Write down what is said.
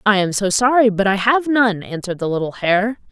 "I am so sorry, but I have none," answered the little hare.